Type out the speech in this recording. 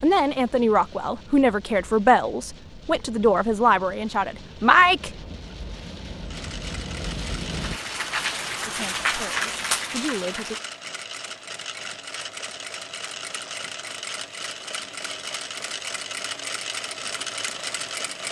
And then Anthony Rockwell, who never cared for bells, went to the door of his library and shouted, "Mike!" Did you live with it?